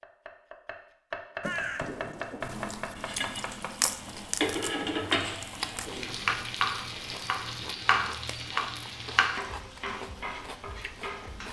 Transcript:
(no speech)